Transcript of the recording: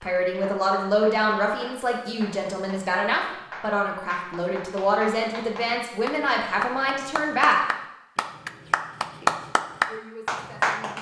Pirating with a lot of low-down ruffians like you, gentlemen, is bad enough, but on a craft loaded to the water's edge with advanced women, I've half a mind to turn back.